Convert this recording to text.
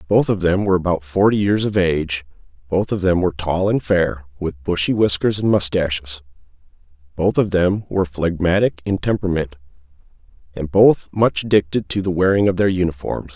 Both of them were about 40 years of age. Both of them were tall and fair, with bushy whiskers and mustaches. Both of them were phlegmatic in temperament, and both much addicted to the wearing of their uniforms.